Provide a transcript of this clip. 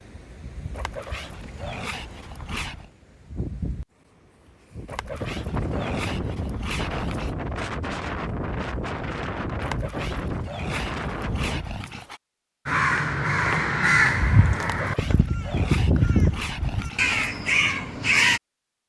(no speech)